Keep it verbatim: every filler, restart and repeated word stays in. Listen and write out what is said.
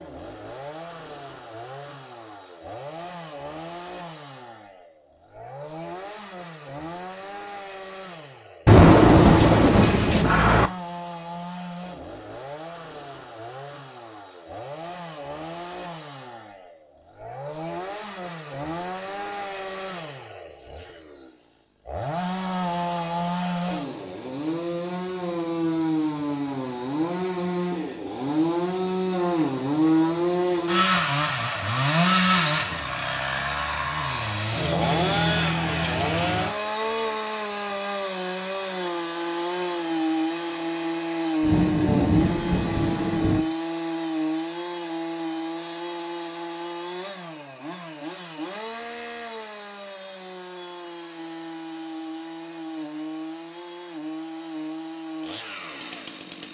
(no speech)